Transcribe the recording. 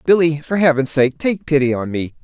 Billy, for heaven's sake, take pity on me.